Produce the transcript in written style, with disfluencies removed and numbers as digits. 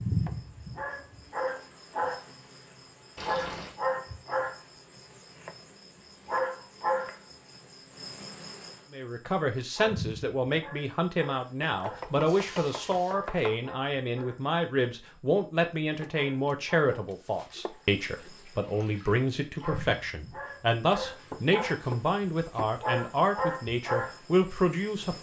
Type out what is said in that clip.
May recover his senses that will make me hunt him out now, but a wish for the sore pain I am in with my ribs won't let me entertain more charitable thoughts. Nature, but only brings it to perfection, and thus nature combined with art, and art with nature, will produce a